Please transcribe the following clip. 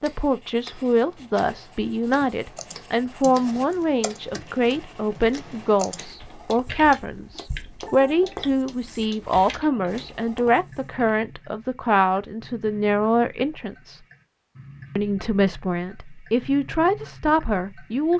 The porches will thus be united, and form one range of great open gulfs, or caverns, ready to receive all comers and direct the current of the crowd into the narrower entrance. Turning to Miss Brant, if you try to stop her, you will